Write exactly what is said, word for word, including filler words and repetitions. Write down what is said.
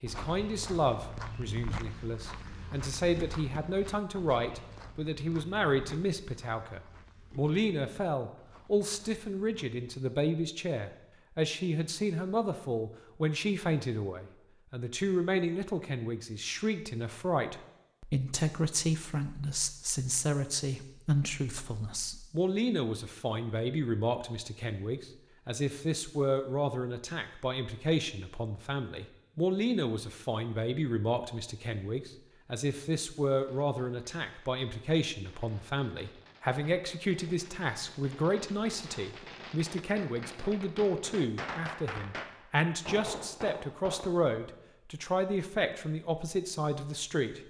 His kindest love, presumes Nicholas, and to say that he had no time to write, but that he was married to Miss Petowker. Morlena fell, all stiff and rigid, into the baby's chair, as she had seen her mother fall when she fainted away, and the two remaining little Kenwigses shrieked in affright. Integrity, frankness, sincerity, and truthfulness. Morlena was a fine baby, remarked Mister Kenwigs, as if this were rather an attack by implication upon the family. Morlena was a fine baby, remarked Mister Kenwigs, as if this were rather an attack by implication upon the family. Having executed this task with great nicety, Mister Kenwigs pulled the door to after him, and just stepped across the road to try the effect from the opposite side of the street.